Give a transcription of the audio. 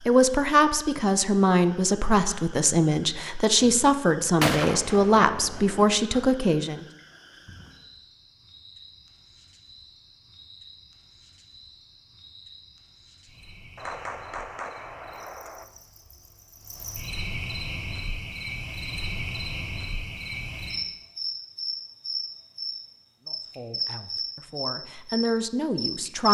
It was perhaps because her mind was oppressed with this image that she suffered some days to elapse before she took occasion. Hold out. And there's no use trying